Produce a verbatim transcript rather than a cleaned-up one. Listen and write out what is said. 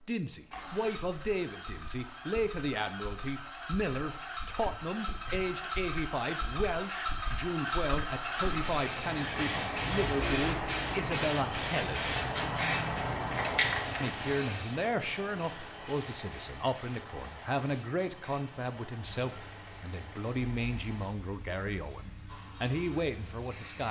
Dimsey, wife of David Dimsey, late of the Admiralty, Miller, Tottenham, aged eighty-five, Welsh, June twelfth at thirty-five Canning Street, Liverpool, Isabella Helen. Nick Kiernan's in there, sure enough, was the citizen, up in the corner, having a great confab with himself and that bloody mangy mongrel Gary Owen. And he waiting for what the sky